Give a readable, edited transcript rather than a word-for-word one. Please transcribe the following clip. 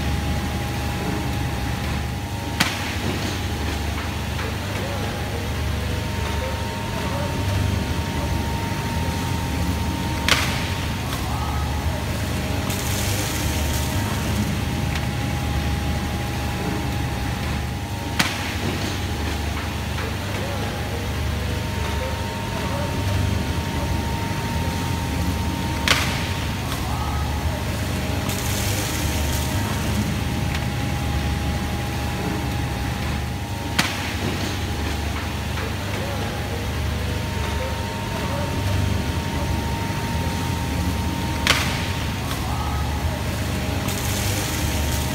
(no speech)